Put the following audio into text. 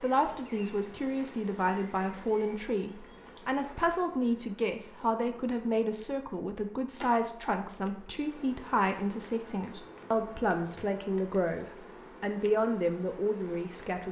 The last of these was curiously divided by a fallen tree, and it puzzled me to guess how they could have made a circle with a good-sized trunk some 2 feet high intersecting it. Wild plums flanking the grove, and beyond them the ordinary scattered